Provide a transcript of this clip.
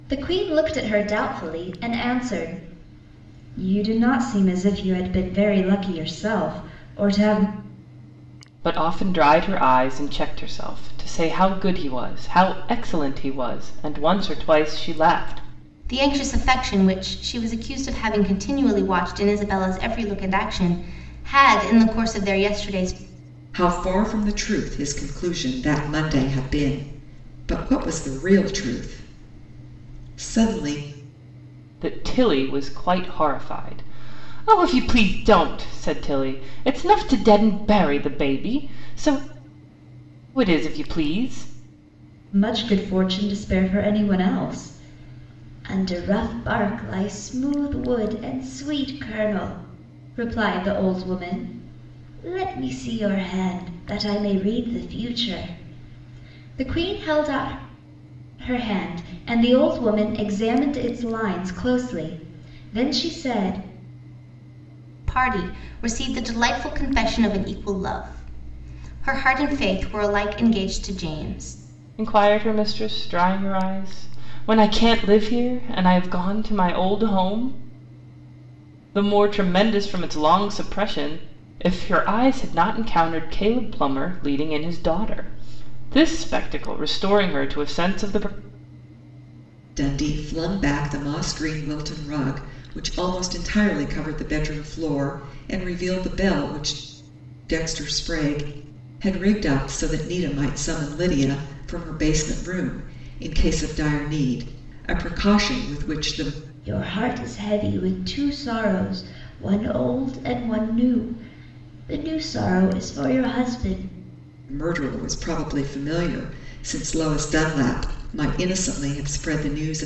The queen looked at her doubtfully and answered, "You do not seem as if you had been very lucky yourself, or to have—" but often dried her eyes and checked herself, to say how good he was, how excellent he was, and once or twice she laughed. The anxious affection which she was accused of having continually watched in Isabella's every look and action had, in the course of their yesterday's— How far from the truth his conclusion that Monday had been. But what was the real truth? Suddenly, that Tilly was quite horrified. "Oh, if you please don't," said Tilly. "It's enough to dead and bury the baby. So it is, if you please." Much good fortune to spare for anyone else. "Under rough bark lies smooth wood and sweet kernel," replied the old woman. "Let me see your hand, that I may read the future." The queen held out her hand, and the old woman examined its lines closely. Then she said, "Party received the delightful confession of an equal love. Her heart and faith were alike engaged to James," inquired her mistress, drying her eyes, "when I can't live here, and I have gone to my old home. The more tremendous from its long suppression, if your eyes had not encountered Caleb Plummer leading in his daughter. This spectacle restoring her to a sense of the—" Dundee flung back the moss-green Wilton rug, which almost entirely covered the bedroom floor, and revealed the bell which Dexter Sprague had rigged up so that Nita might summon Lydia from her basement room in case of dire need, a precaution with which the— "Your heart is heavy with two sorrows, one old and one new. The new sorrow is for your husband." The murderer was probably familiar, since Lois Dunlap might innocently have spread the news